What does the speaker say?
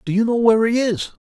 Do you know where he is?